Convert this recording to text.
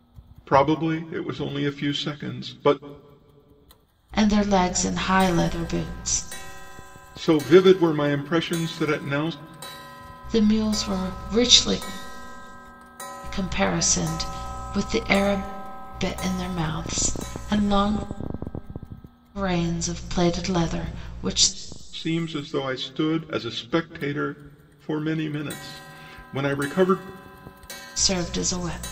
Probably it was only a few seconds, but... And their legs in high leather boots. So vivid were my impressions that at now... The mules were richly caparisoned with the Arab bit in their mouths, and long reins of plaited leather, which seems as though I stood as a spectator for many minutes. When I recovered, served as a whip.